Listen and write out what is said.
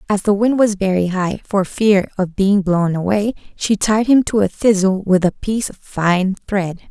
As the wind was very high, for fear of being blown away, she tied him to a thistle with a piece of fine thread.